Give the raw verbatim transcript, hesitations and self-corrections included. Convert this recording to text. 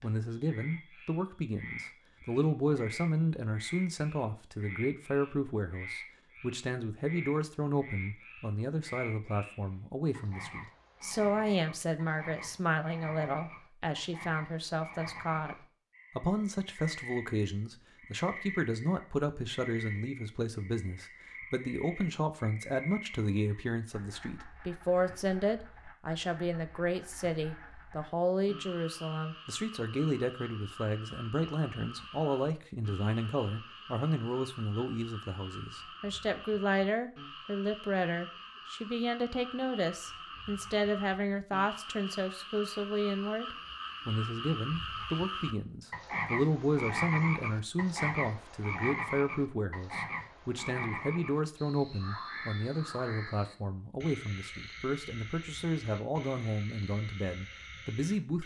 When this is given, the work begins. The little boys are summoned and are soon sent off to the great fireproof warehouse, which stands with heavy doors thrown open on the other side of the platform, away from the street. "So I am," said Margaret, smiling a little, as she found herself thus caught. Upon such festival occasions, the shopkeeper does not put up his shutters and leave his place of business, but the open shop fronts add much to the gay appearance of the street. "Before it's ended, I shall be in the great city, the holy Jerusalem." The streets are gaily decorated with flags, and bright lanterns, all alike in design and color, are hung in rows from the low eaves of the houses. Her step grew lighter, her lip redder. She began to take notice, instead of having her thoughts turned so exclusively inward. When this is given, the work begins. The little boys are summoned and are soon sent off to the great fireproof warehouse, which stands with heavy doors thrown open on the other side of the platform, away from the street. First, and the purchasers have all gone home and gone to bed. The busy booth